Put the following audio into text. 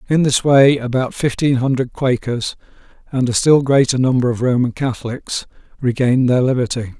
In this way, about 1,500 Quakers and a still greater number of Roman Catholics regained their liberty.